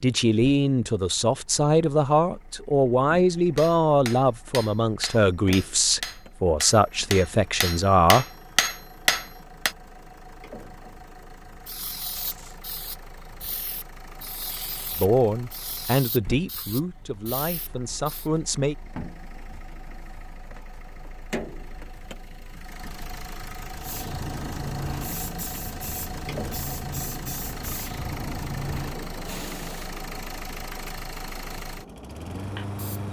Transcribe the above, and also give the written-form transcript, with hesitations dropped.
Did she lean to the soft side of the heart, or wisely bar love from amongst her griefs, for such the affections are? Born, and the deep root of life and sufferance make